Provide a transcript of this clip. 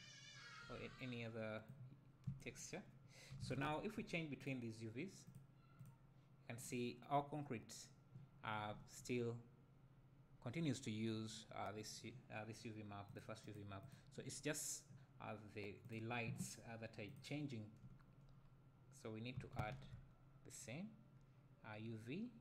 or any other texture. So now if we change between these UVs, you can see our concrete still continues to use this UV map, the first UV map. So it's just the lights that are changing. So we need to add the same UV